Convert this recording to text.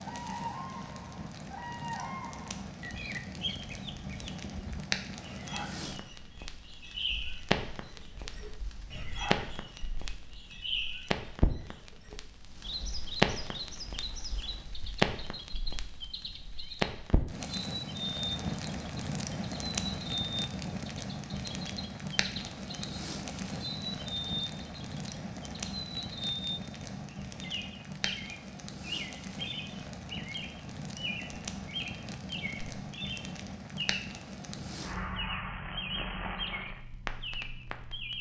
(no speech)